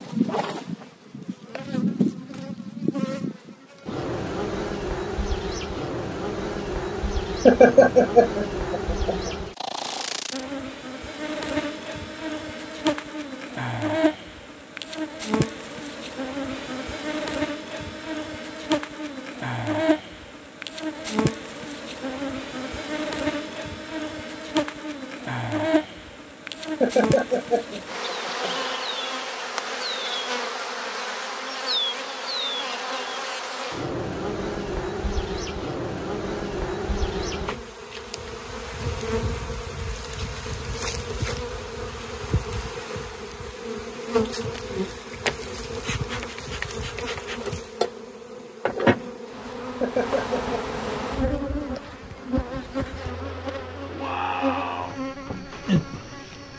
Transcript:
Wow.